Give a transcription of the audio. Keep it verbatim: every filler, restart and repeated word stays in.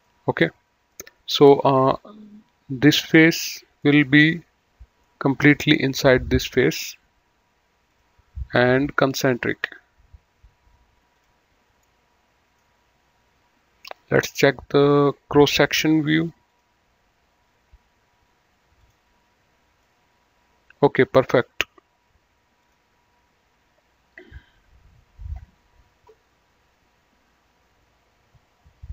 Okay, so uh, this face will be completely inside this face and concentric. Let's check the cross-section view. Okay, perfect.